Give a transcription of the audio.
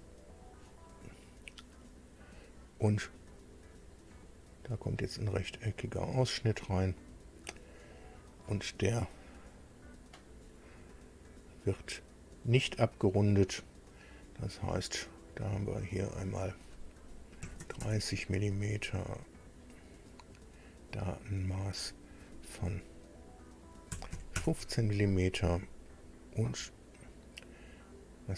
Und da kommt jetzt ein rechteckiger Ausschnitt rein. Und der wird nicht abgerundet. Das heißt, da haben wir hier einmal 30 mm, da ein Maß von 15 mm und